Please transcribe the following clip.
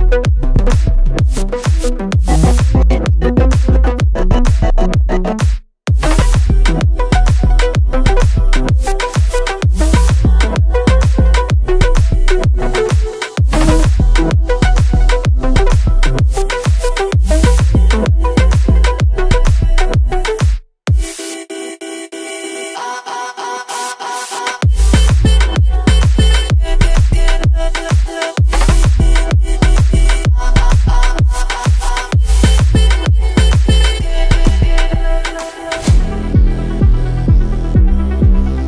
(no speech)